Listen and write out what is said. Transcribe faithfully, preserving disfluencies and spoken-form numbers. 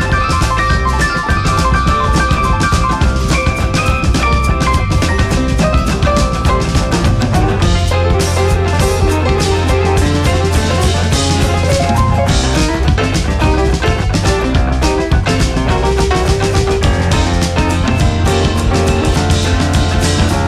(no speech)